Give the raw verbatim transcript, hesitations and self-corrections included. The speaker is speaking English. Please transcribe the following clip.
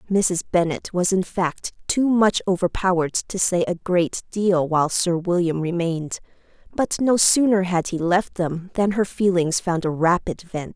Missus Bennet was in fact too much overpowered to say a great deal while Sir William remained, but no sooner had he left them than her feelings found a rapid vent.